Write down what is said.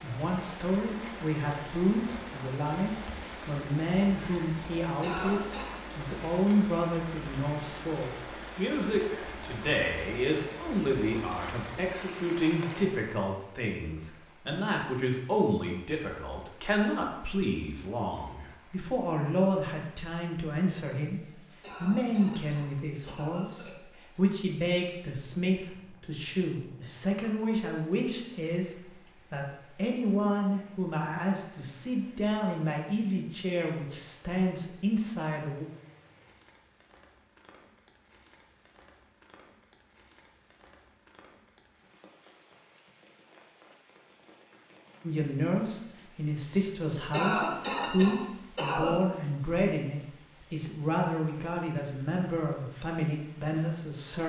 One story we have proves the life of a man whom he outwits his own brother could not spoil. Music today is only the art of executing difficult things, and that which is only difficult cannot please long. Before our Lord had time to answer him, a man came with his horse, which he begged the smith to shoe. The second wish I wish is, that any one whom I ask to sit down in my easy chair which stands inside the Indian nurse in his sister's house, who, born and bred in it, is rather regarded as a member of the family than as a servant.